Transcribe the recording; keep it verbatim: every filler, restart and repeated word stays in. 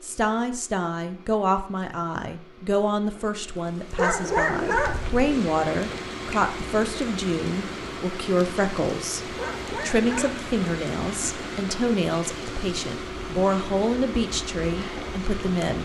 Sty, sty, go off my eye, go on the first one that passes by. Rainwater, caught the first of June, will cure freckles. Trimmings of the fingernails and toenails of the patient. Bore a hole in a beech tree and put them in.